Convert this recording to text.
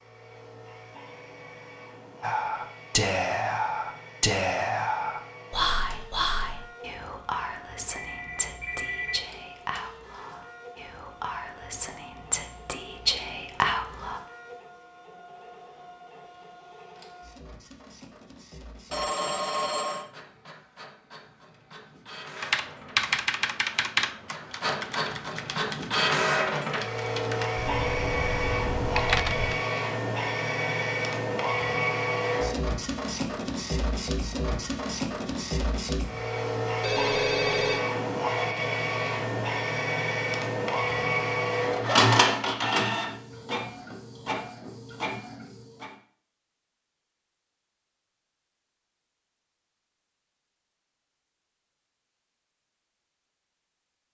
Why? You are listening to DJ Outlaw. You are listening to DJ Outlaw.